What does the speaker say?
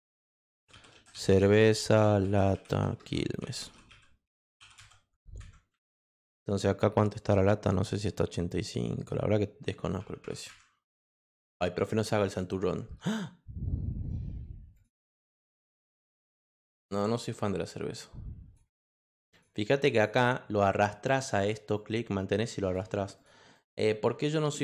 Cerveza, lata, Quilmes. Entonces acá cuánto está la lata, no sé si está 85, la verdad que desconozco el precio. Ay, profe, no se haga el santurrón. ¡Ah! No soy fan de la cerveza. Fíjate que acá lo arrastras a esto, clic, mantenés y lo arrastras. ¿Por qué yo no soy